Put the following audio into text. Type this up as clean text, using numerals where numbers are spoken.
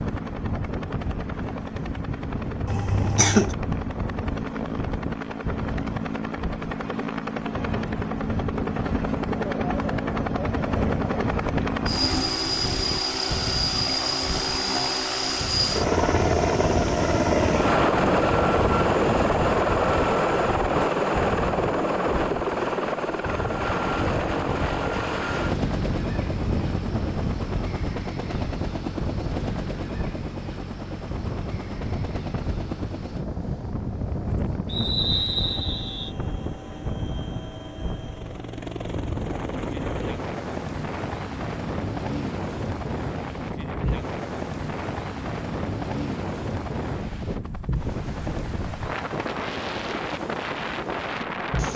(no speech)